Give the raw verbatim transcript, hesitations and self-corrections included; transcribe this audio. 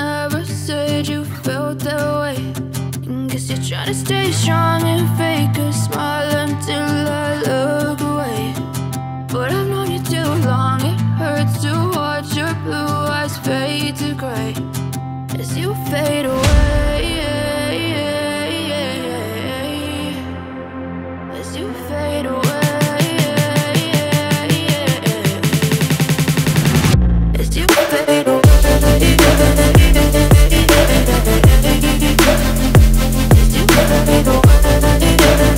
Never said you felt that way. Guess you're trying to stay strong and fake a smile until I look away. But I've known you too long, it hurts to watch your blue eyes fade to gray as you fade away, as you fade away, as you fade away.